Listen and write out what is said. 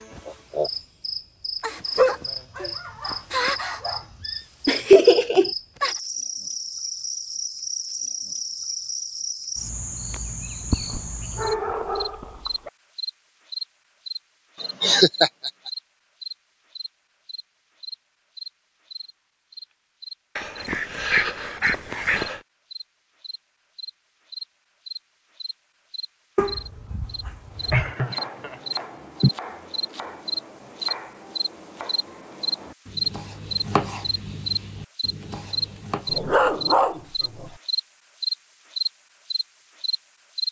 (no speech)